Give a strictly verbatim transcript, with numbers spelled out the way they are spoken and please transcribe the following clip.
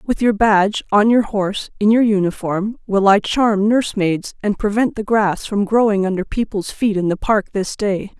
With your badge, on your horse, in your uniform, will I charm nursemaids and prevent the grass from growing under people's feet in the park this day.